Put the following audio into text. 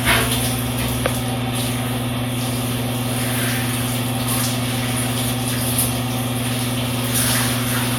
(no speech)